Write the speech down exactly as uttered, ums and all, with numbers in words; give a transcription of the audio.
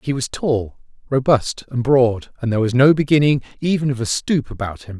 He was tall, robust and broad, and there was no beginning even of a stoop about him.